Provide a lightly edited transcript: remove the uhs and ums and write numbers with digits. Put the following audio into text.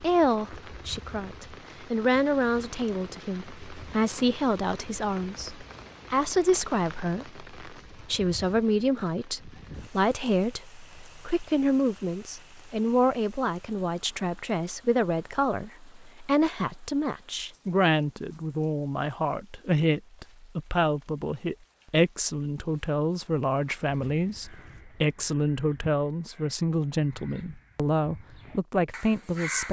"Elle!" she cried, and ran around the table to him, as he held out his arms. As to describe her, she was of medium height, light haired, quick in her movements, and wore a black and white striped dress with a red collar, and a hat to match. "Granted, with all my heart. A hit, a palpable hit. Excellent hotels for large families, excellent hotels for a single gentleman." Below looked like faint little specks.